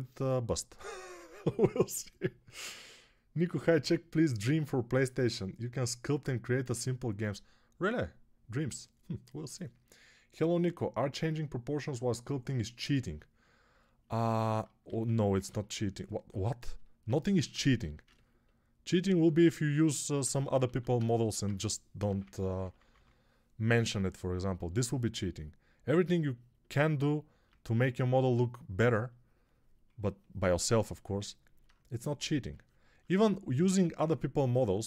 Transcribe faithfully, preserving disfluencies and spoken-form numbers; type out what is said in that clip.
uh, bust. We'll see. Nico, hi, check please Dream for PlayStation. You can sculpt and create a simple games. Really? Dreams? Hm, we'll see. Hello, Nico. Are changing proportions while sculpting is cheating? Uh, oh, no, it's not cheating. What? What? Nothing is cheating. Cheating will be if you use uh, some other people models and just don't uh, mention it, for example. This will be cheating. Everything you can do to make your model look better, but by yourself, of course, it's not cheating. Even using other people models